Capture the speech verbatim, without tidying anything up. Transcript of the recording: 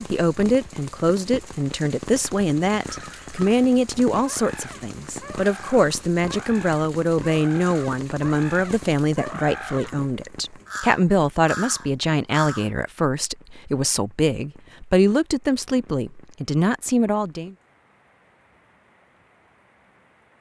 He opened it and closed it and turned it this way and that, commanding it to do all sorts of things. But of course, the magic umbrella would obey no one but a member of the family that rightfully owned it. Captain Bill thought it must be a giant alligator at first. It was so big. But he looked at them sleepily. It did not seem at all dangerous.